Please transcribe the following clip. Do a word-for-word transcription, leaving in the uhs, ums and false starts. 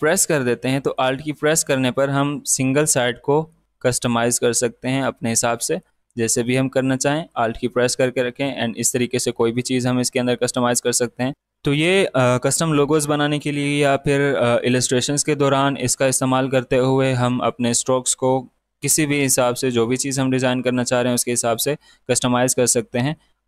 Press कर देते हैं तो आल्ट की प्रेस करने पर हम सिंगल साइड को कस्टमाइज़ कर सकते हैं अपने हिसाब से, जैसे भी हम करना चाहें। आल्ट की प्रेस करके रखें एंड इस तरीके से कोई भी चीज़ हम इसके अंदर कस्टमाइज़ कर सकते हैं। तो ये कस्टम लोगोज़ बनाने के लिए या फिर इलस्ट्रेशंस के दौरान इसका इस्तेमाल करते हुए हम अपने स्ट्रोक्स को किसी भी हिसाब से जो भी चीज़ हम डिज़ाइन करना चाह रहे हैं उसके हिसाब से कस्टमाइज़ कर सकते हैं।